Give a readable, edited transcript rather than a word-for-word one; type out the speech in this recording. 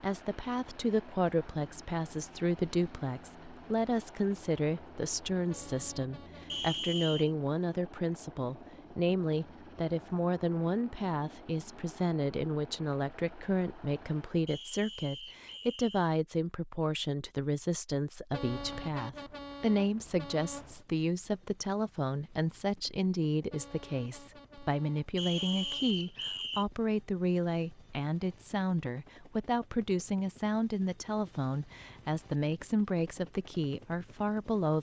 As the path to the quadruplex passes through the duplex, let us consider the Stearns system, after noting one other principle, namely, that if more than one path is presented in which an electric current may complete its circuit, it divides in proportion to the resistance of each path. The name suggests the use of the telephone, and such indeed is the case. By manipulating a key, operate the relay and its sounder without producing a sound in the telephone, as the makes and breaks of the key are far below